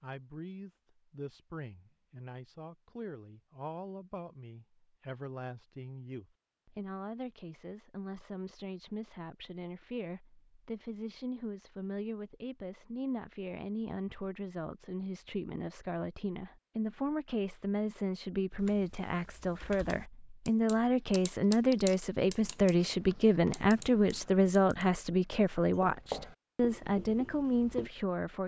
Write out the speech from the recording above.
I breathed the spring, and I saw clearly all about me everlasting youth. In all other cases, unless some strange mishap should interfere, the physician who is familiar with Apis need not fear any untoward results in his treatment of scarlatina. In the former case, the medicine should be permitted to act still further. In the latter case, another dose of Apis 30 should be given, after which the result has to be carefully watched. Identical means of cure for